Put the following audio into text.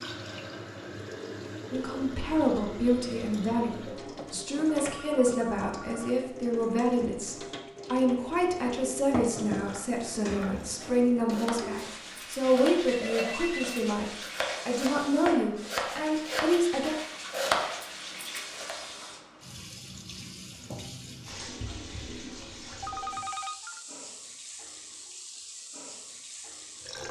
Incomparable beauty and value, strewn as carelessly about as if they were valueless. I am quite at your service now, said Sir Lawrence, springing on horseback, so wait with me as quick as you like. I do not know you, and please, I don't...